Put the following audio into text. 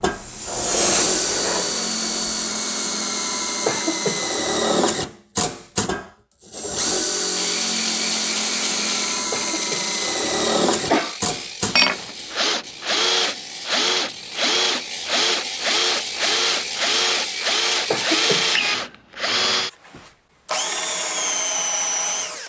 (no speech)